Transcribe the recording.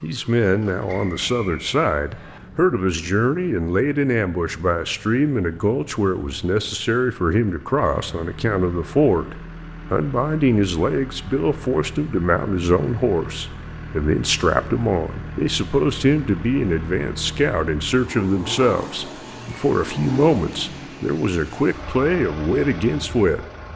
These men, now on the southern side, heard of his journey and laid in ambush by a stream in a gulch where it was necessary for him to cross on account of the ford. Unbinding his legs, Bill forced him to mount his own horse, and then strapped him on. They supposed him to be an advanced scout in search of themselves, and for a few moments there was a quick play of wit against wit.